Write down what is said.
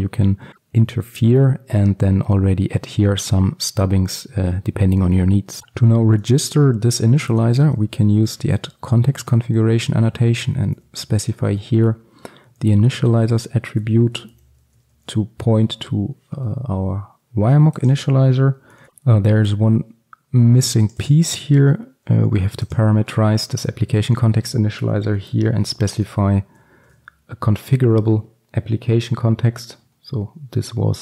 You can interfere and then already adhere some stubbings depending on your needs. To now register this initializer, we can use the @context configuration annotation and specify here the initializers attribute to point to our WireMock initializer. There's one missing piece here. We have to parameterize this application context initializer here and specify a configurable application context. So this was